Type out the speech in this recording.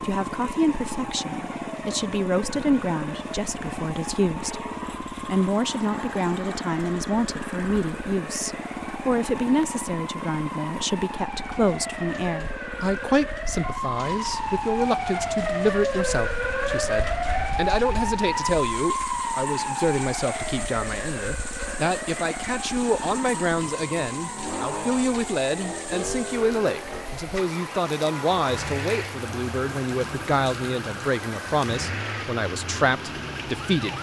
To have coffee in perfection, it should be roasted and ground just before it is used, and more should not be ground at a time than is wanted for immediate use, or if it be necessary to grind more, it should be kept closed from the air. I quite sympathize with your reluctance to deliver it yourself, she said, and I don't hesitate to tell you, I was exerting myself to keep down my anger, that if I catch you on my grounds again, I'll fill you with lead and sink you in the lake. I suppose you thought it unwise to wait for the bluebird when you had beguiled me into breaking a promise, when I was trapped, defeated,